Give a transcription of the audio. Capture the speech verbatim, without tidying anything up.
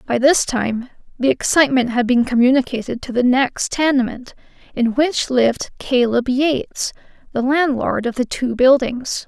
By this time, the excitement had been communicated to the next tenement, in which lived Caleb Yates, the landlord of the two buildings.